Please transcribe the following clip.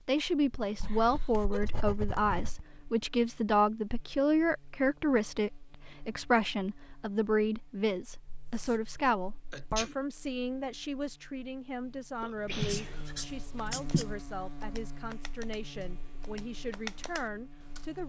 They should be placed well forward over the eyes, which gives the dog the peculiar characteristic expression of the breed, viz., a sort of scowl. Far from seeing that she was treating him dishonorably, she smiled to herself at his consternation when he should return to the